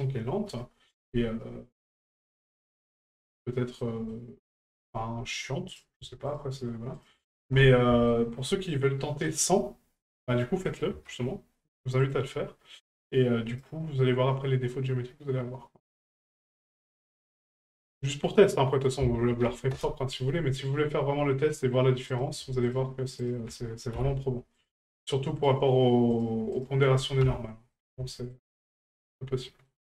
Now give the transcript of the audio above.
qui est lente et peut-être chiante, je sais pas, après c'est... Voilà. Mais pour ceux qui veulent tenter sans, bah, du coup faites-le, justement. Je vous invite à le faire. Et du coup, vous allez voir après les défauts de géométrie que vous allez avoir. Juste pour test, hein, après de toute façon, vous la refaites propre hein, si vous voulez, mais si vous voulez faire vraiment le test et voir la différence, vous allez voir que c'est vraiment probant. Surtout par rapport aux pondérations des normales. Donc c'est impossible.